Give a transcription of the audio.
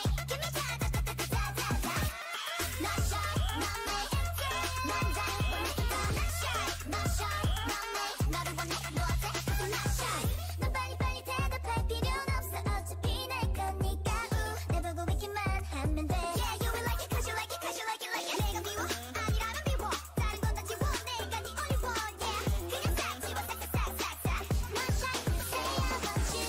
(no speech)